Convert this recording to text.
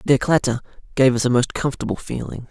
The Eclata gave us a most comfortable feeling.